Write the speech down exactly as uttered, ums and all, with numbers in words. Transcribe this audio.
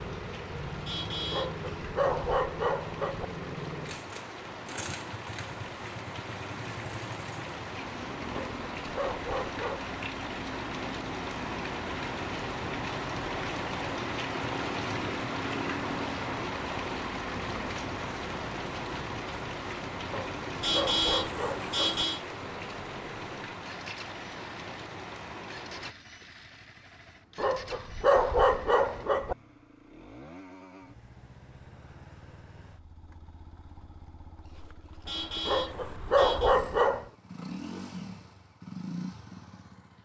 (no speech)